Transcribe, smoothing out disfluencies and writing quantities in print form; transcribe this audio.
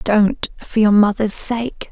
Don't, for your mother's sake.